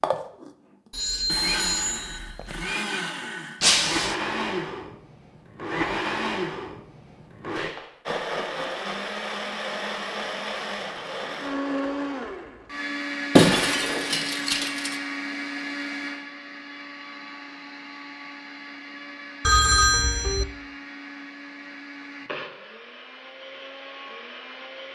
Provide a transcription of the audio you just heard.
(no speech)